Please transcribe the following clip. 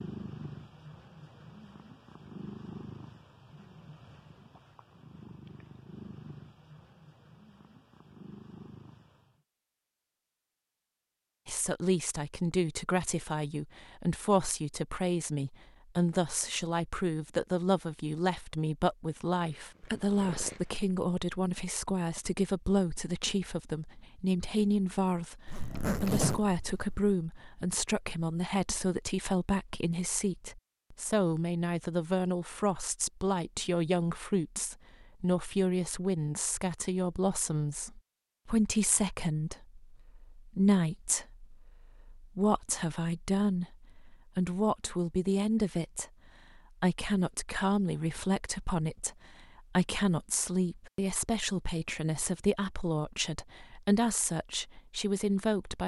This at least I can do to gratify you and force you to praise me, and thus shall I prove that the love of you left me but with life. At the last the king ordered one of his squires to give a blow to the chief of them, named Hainian Varth, and the squire took a broom and struck him on the head so that he fell back in his seat. So may neither the vernal frosts blight your young fruits, nor furious winds scatter your blossoms. 22nd. Night. What have I done? And what will be the end of it? I cannot calmly reflect upon it. I cannot sleep. The especial patroness of the apple orchard, and as such she was invoked by